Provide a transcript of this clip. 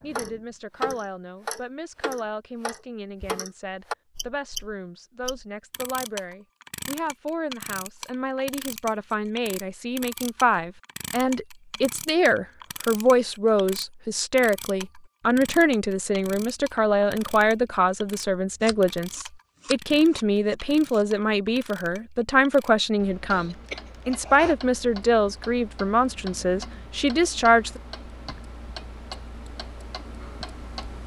Neither did Mr. Carlyle know, but Miss Carlyle came whisking in again and said, "The best rooms, those next the library. We have 4 in the house, and my lady has brought a fine maid, I see, making 5. And it's there." Her voice rose hysterically. On returning to the sitting room, Mr. Carlyle inquired the cause of the servant's negligence. It came to me that, painful as it might be for her, the time for questioning had come. In spite of Mr. Dill's grieved remonstrances, she discharged